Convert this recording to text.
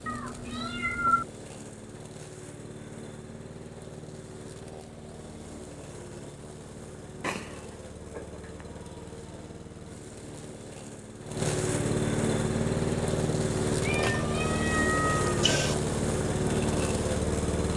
(no speech)